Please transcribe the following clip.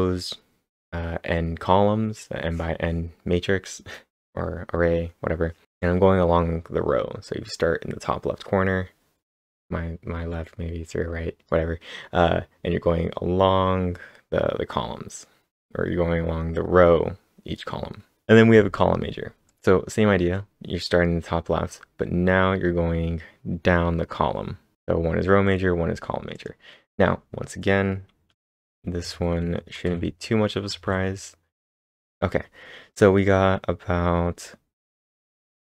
n columns, n by n matrix or array, whatever, and I'm going along the row. So you start in the top left corner, my left, maybe it's your right, whatever, and you're going along the columns, or you're going along the row, each column. And then we have a column major. So same idea, you're starting in the top left, but now you're going down the column. So one is row major, one is column major. Now, once again, this one shouldn't be too much of a surprise. Okay, so we got about